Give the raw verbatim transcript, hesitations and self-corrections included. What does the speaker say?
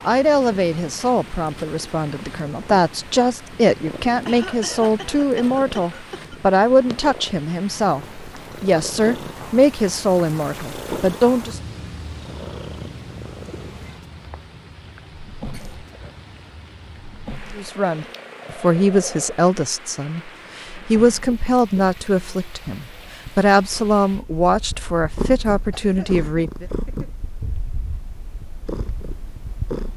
I'd elevate his soul, promptly responded the colonel. That's just it. You can't make his soul too immortal. But I wouldn't touch him himself. Yes, sir. Make his soul immortal. But don't just... run. For he was his eldest son. He was compelled not to afflict him. But Absalom watched for a fit opportunity of re-